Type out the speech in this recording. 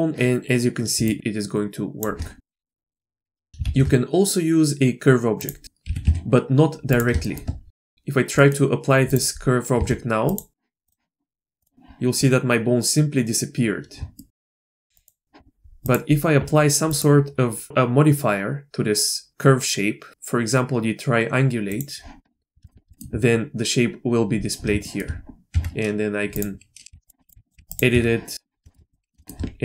and as you can see, it is going to work. You can also use a curve object, but not directly. If I try to apply this curve object now, you'll see that my bone simply disappeared. But if I apply some sort of a modifier to this curve shape, for example, you triangulate, then the shape will be displayed here. And then I can edit it